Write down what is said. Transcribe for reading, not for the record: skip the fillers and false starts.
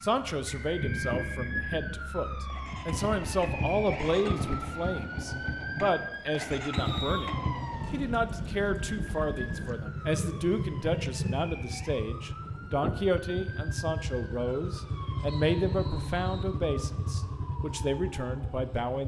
Sancho surveyed himself from head to foot, and saw himself all ablaze with flames. But, as they did not burn him, he did not care 2 farthings for them. As the Duke and Duchess mounted the stage, Don Quixote and Sancho rose and made them a profound obeisance, which they returned by bowing